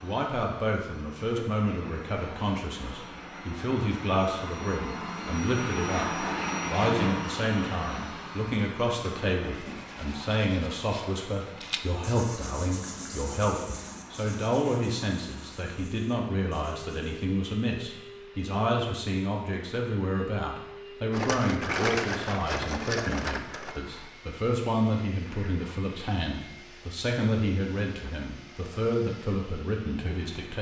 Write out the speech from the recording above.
To wipe out both in the first moment of recovered consciousness, he filled his glass to the brim and lifted it up, rising at the same time, looking across the table and saying in a soft whisper, "Your health, darling, your health." So dull were his senses that he did not realize that anything was amiss. His eyes were seeing objects everywhere about. They were growing to awful size and threatening him. The first one that he had put into Philip's hand, the second that he had read to him, the third that Philip had written to his dictation.